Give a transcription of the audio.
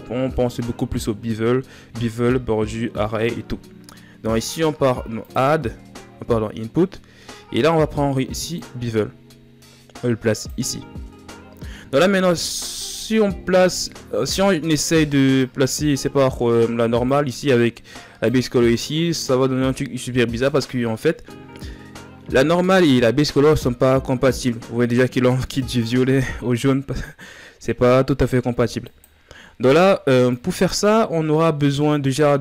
on pense beaucoup plus au bevel, bordure, array et tout. Donc ici on part dans add, on part dans input, et là on va prendre ici bevel. On le place ici. Donc là maintenant, si on essaye de placer, c'est pas la normale ici avec la base color ici, ça va donner un truc super bizarre parce que en fait la normale et la base color sont pas compatibles. Vous voyez déjà qu'il en quitte du violet au jaune, c'est pas tout à fait compatible. Donc là, pour faire ça, on aura besoin déjà